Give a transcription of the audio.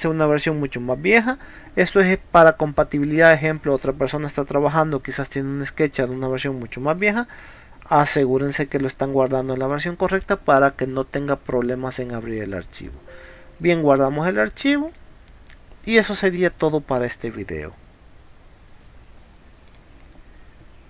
una versión mucho más vieja. Esto es para compatibilidad. Ejemplo, otra persona está trabajando, quizás tiene un SketchUp de una versión mucho más vieja. Asegúrense que lo están guardando en la versión correcta para que no tenga problemas en abrir el archivo. Bien, guardamos el archivo y eso sería todo para este video.